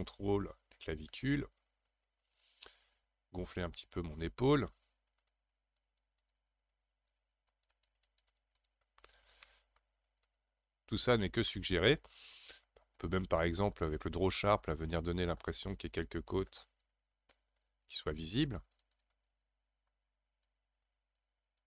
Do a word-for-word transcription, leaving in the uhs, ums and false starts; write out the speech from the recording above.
contrôle des clavicules. Gonfler un petit peu mon épaule. Tout ça n'est que suggéré. On peut même par exemple avec le draw sharp là, venir donner l'impression qu'il y ait quelques côtes qui soient visibles.